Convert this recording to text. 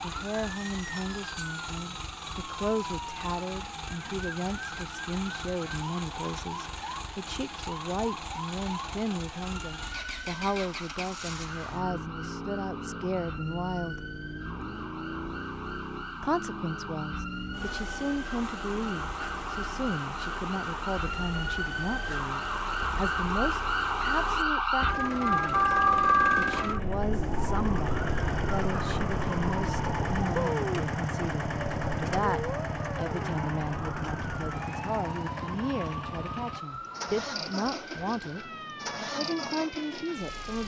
The hair hung in tangles from her head, her clothes were tattered, and through the rents her skin showed in many places. Her cheeks were white and ran thin with hunger, the hollows were dark under her eyes, and they stood out scared and wild. Consequence was that she soon came to believe, so soon that she could not recall the time when she did not believe, as the most absolute fact in the universe, that she was somebody. That is, she became most unmanageable conceivably. After that, every time a man heard Marky play the guitar, he would come near and try to catch him. Did not want it, was inclined to refuse it from a